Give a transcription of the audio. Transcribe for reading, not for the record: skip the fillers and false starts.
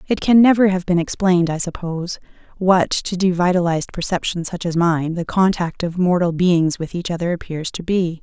It can never have been explained, I suppose, what, to devitalized perception such as mine, the contact of mortal beings with each other appears to be.